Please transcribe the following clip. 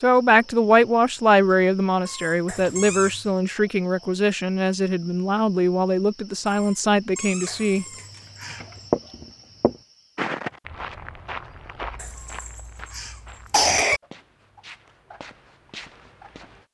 So back to the whitewashed library of the monastery, with that liver still in shrieking requisition, as it had been loudly while they looked at the silent sight they came to see.